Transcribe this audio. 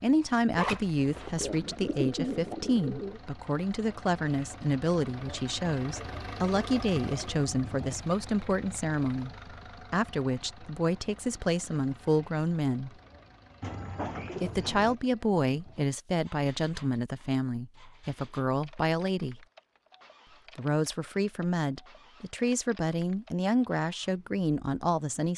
any time after the youth has reached the age of 15, according to the cleverness and ability which he shows, a lucky day is chosen for this most important ceremony, after which the boy takes his place among full-grown men. If the child be a boy, it is fed by a gentleman of the family, if a girl, by a lady. The roads were free from mud, the trees were budding, and the young grass showed green on all the sunny